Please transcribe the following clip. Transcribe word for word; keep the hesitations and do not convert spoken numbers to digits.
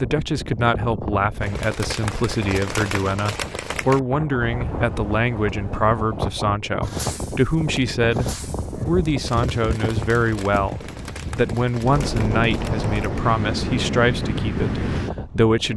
The Duchess could not help laughing at the simplicity of her duenna, or wondering at the language and proverbs of Sancho, to whom she said, "Worthy Sancho knows very well that when once a knight has made a promise he strives to keep it, though it should